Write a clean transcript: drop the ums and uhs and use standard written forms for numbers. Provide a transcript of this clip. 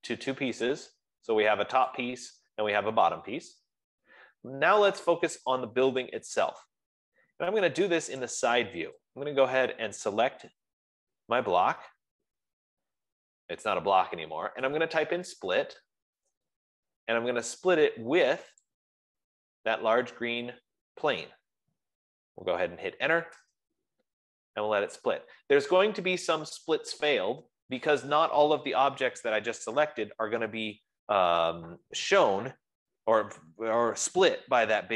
to two pieces. So we have a top piece and we have a bottom piece. Now let's focus on the building itself. And I'm going to do this in the side view. I'm going to go ahead and select my block. It's not a block anymore. And I'm going to type in split. And I'm going to split it with that large green plane. We'll go ahead and hit enter. And we'll let it split. There's going to be some splits failed because not all of the objects that I just selected are going to be shown or split by that